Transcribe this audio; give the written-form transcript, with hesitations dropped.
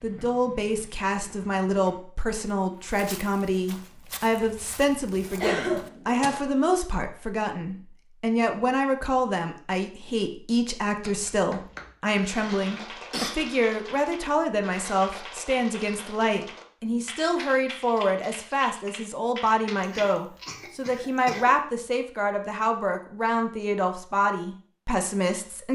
the dull bass cast of my little personal tragicomedy I have ostensibly forgiven. I have for the most part forgotten, and yet when I recall them, I hate each actor still. I am trembling. A figure rather taller than myself stands against the light, and he still hurried forward as fast as his old body might go, so that he might wrap the safeguard of the hauberk round Theodulf's body. Pessimists